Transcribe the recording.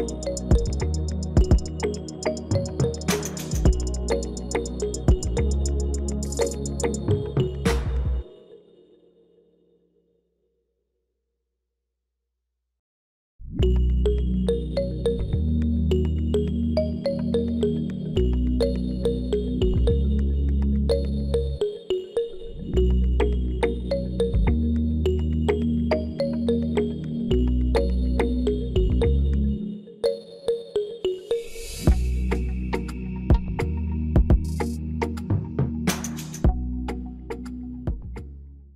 (no speech)